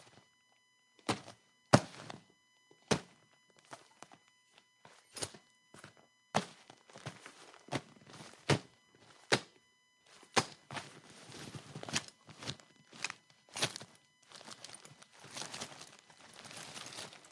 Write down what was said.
(no speech)